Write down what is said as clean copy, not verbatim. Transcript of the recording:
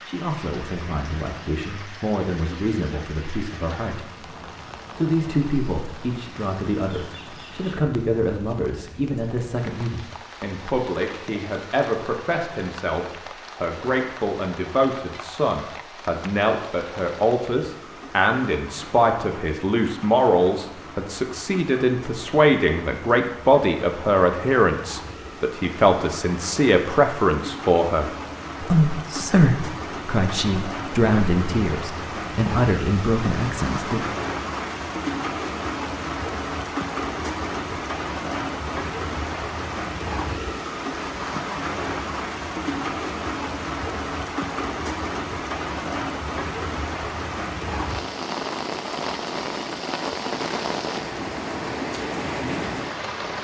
She also was inclined to like Lucian more than was reasonable for the peace of her heart. So these two people, each drawn to the other, should have come together as lovers even at this second meeting. In public he had ever professed himself her grateful and devoted son, had knelt at her altars, and in spite of his loose morals, had succeeded in persuading the great body of her adherents that he felt a sincere preference for her. "Oh, sir," cried she, drowned in tears, and uttered in broken accents